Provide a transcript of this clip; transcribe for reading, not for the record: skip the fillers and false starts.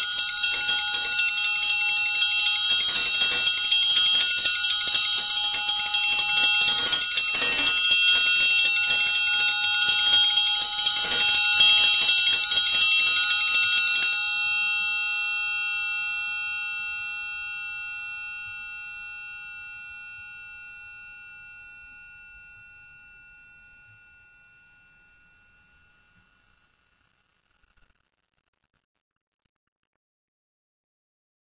(no speech)